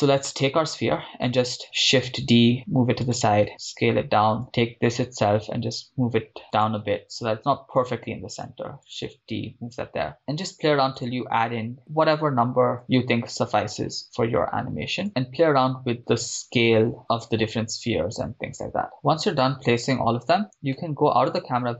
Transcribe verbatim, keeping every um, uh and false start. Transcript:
So let's take our sphere and just shift D, move it to the side, scale it down, take this itself and just move it down a bit so that's not perfectly in the center. Shift D, move that there. And just play around till you add in whatever number you think suffices for your animation and play around with the scale of the different spheres and things like that. Once you're done placing all of them, you can go out of the camera